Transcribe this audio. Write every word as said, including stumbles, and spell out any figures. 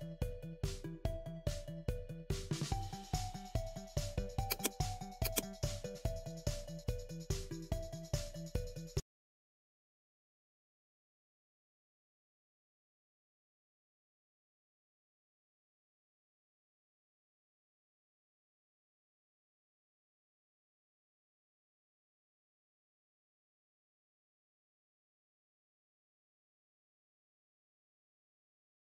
(no speech)